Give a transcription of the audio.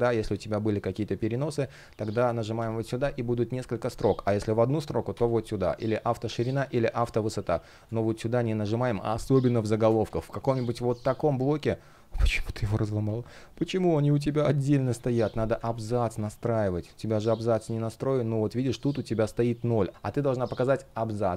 Да, если у тебя были какие-то переносы, тогда нажимаем вот сюда и будут несколько строк. А если в одну строку, то вот сюда. Или автоширина, или автовысота. Но вот сюда не нажимаем, особенно в заголовках. В каком-нибудь вот таком блоке. Почему ты его разломал? Почему они у тебя отдельно стоят? Надо абзац настраивать. У тебя же абзац не настроен. Но вот видишь, тут у тебя стоит 0. А ты должна показать абзац.